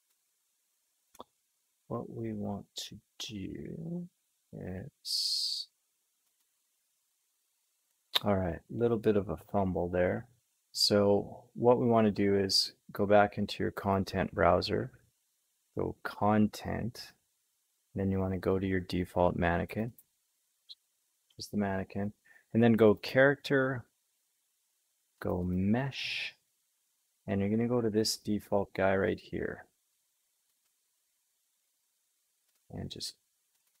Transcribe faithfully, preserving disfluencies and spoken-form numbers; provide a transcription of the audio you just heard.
what we want to do is, all right, a little bit of a fumble there. So what we want to do is go back into your content browser, go content, then you want to go to your default mannequin, just the mannequin, and then go character, go mesh, and you're going to go to this default guy right here. And just